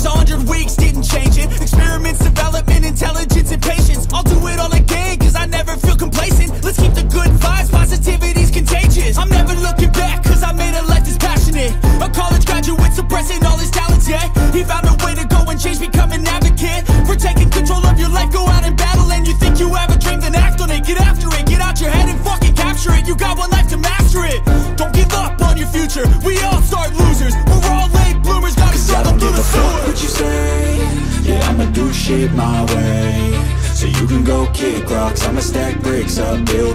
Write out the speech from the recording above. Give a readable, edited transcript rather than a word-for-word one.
100 weeks didn't change it. Experiments, development, intelligence, and patience. I'll do it all again, cause I never feel complacent. Let's keep the good vibes, positivity's contagious. I'm never looking back, cause I made a life that's passionate. A college graduate suppressing all his talents, yeah. He found a way to go and change, become an advocate for taking control of your life, go out and battle. And you think you have a dream, then act on it. Get after it, get out your head and fucking capture it. You got one life to master it. Don't give up on your future, we all start losers. We're all late bloomers, gotta struggle through the sewer. What you say, yeah, I'ma do shit my way. So you can go kick rocks, I'ma stack bricks up, build